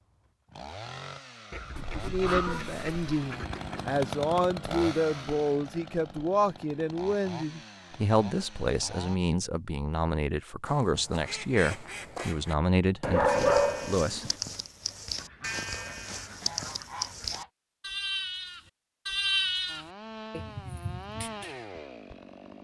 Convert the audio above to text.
Clean and bending. As on through their bowls he kept walking and wending. He held this place as a means of being nominated for Congress the next year. He was nominated and defeated. Lewis.